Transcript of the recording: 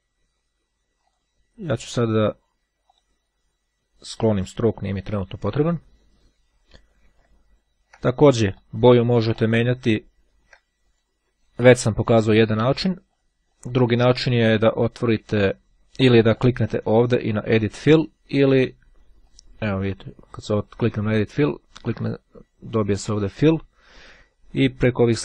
Ja ću sad da sklonim strok, nije mi trenutno potreban. Također, boju možete menjati, već sam pokazao jedan način. Drugi način je da otvorite ili da kliknete ovdje i na Edit Fill, ili, evo vidite, kad se kliknem na Edit Fill, dobije se ovdje Fill i preko ovih